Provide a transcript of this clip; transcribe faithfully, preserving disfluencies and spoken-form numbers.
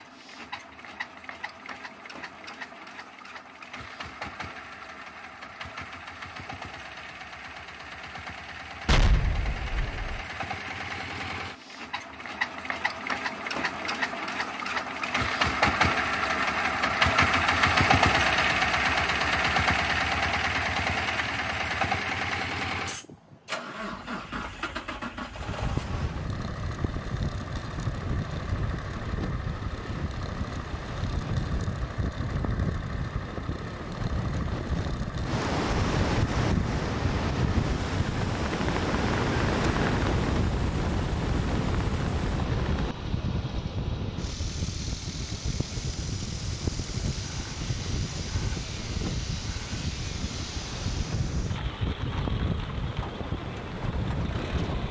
(no speech)